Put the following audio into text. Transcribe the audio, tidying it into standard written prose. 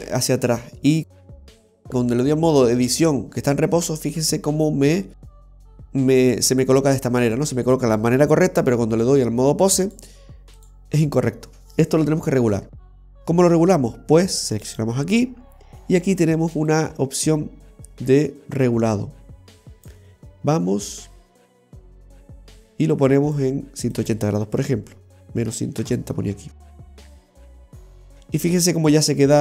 hacia atrás. Y cuando le doy a modo de edición que está en reposo, fíjense cómo se me coloca de esta manera, ¿no? Se me coloca de la manera correcta, pero cuando le doy al modo pose es incorrecto. Esto lo tenemos que regular. ¿Cómo lo regulamos? Pues seleccionamos aquí y aquí tenemos una opción de regulado. Vamos y lo ponemos en 180 grados, por ejemplo. Menos 180 ponía aquí. Y fíjense cómo ya se queda